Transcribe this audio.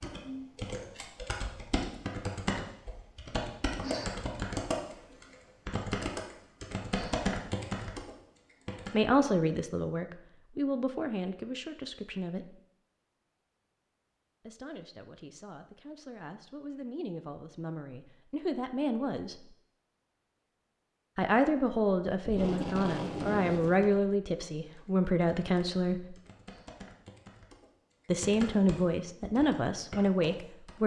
May also read this little work, we will beforehand give a short description of it. Astonished at what he saw, the counselor asked what was the meaning of all this mummery, and who that man was. I either behold a fata morgana, or I am regularly tipsy, whimpered out the counselor. The same tone of voice that none of us, when awake,